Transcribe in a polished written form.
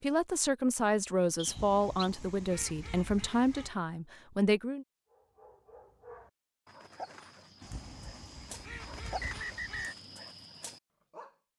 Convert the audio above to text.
He let the circumcised roses fall onto the window seat, and from time to time, when they grew...